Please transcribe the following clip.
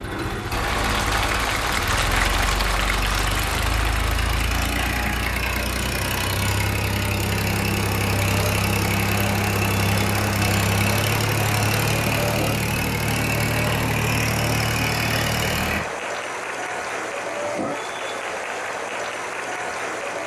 (no speech)